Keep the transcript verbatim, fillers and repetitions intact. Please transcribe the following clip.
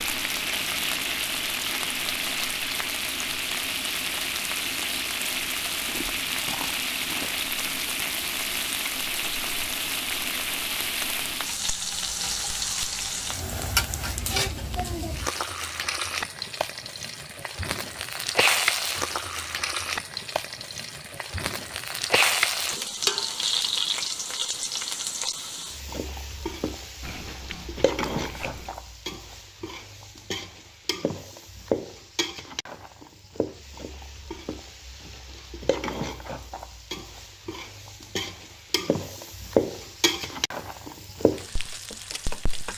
(no speech)